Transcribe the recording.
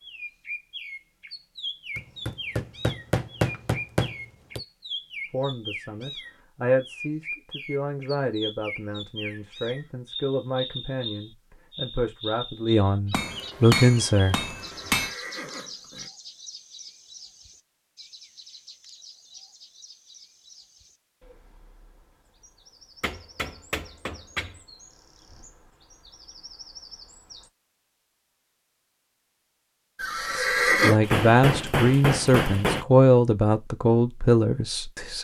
Formed the summit, I had ceased to feel anxiety about the mountaineering strength and skill of my companion, and pushed rapidly on. Look in, sir. Like vast green serpents coiled about the cold pillars.